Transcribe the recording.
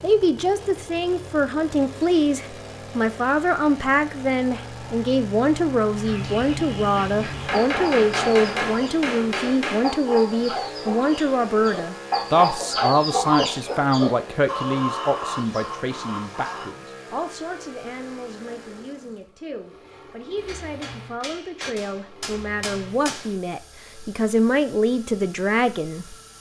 They'd be just the thing for hunting fleas. My father unpacked them and gave one to Rosie, one to Rhoda, one to Rachel, one to Ruthie, one to Ruby, and one to Roberta. Thus, are other scientists found like Hercules' oxen by tracing them backwards. All sorts of animals might be using it too, but he decided to follow the trail no matter what he met, because it might lead to the dragon.